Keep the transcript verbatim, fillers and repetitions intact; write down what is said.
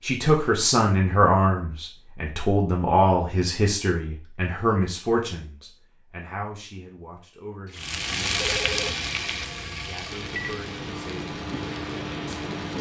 She took her son in her arms, and told them all his history and her misfortunes, and how she had watched over him and gathered the birds to save him.